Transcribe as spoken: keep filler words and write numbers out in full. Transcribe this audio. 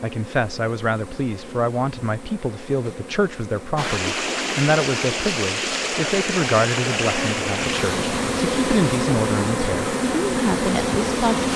I confess I was rather pleased, for I wanted my people to feel that the church was their property, and that it was their privilege, if they could regard it as a blessing to have the church, to keep it in decent order and care. You have been at least